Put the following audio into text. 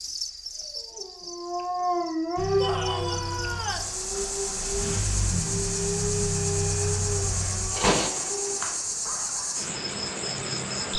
(no speech)